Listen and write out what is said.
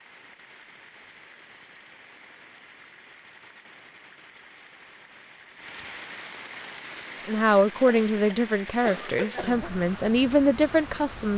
how, according to their different characters, temperaments, and even the different customs